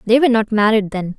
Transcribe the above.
They were not married then.